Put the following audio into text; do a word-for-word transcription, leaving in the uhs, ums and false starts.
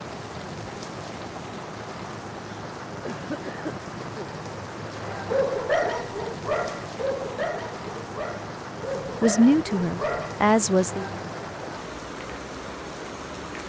was new to her, as was the